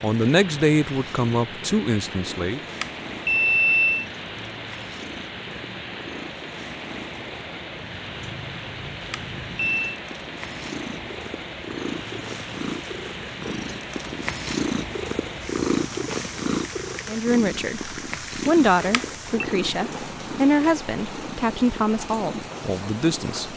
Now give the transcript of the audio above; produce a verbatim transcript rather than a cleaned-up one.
On the next day it would come up two instance late. Andrew and Richard. One daughter, Lucretia, and her husband, Captain Thomas Auld. Of the distance.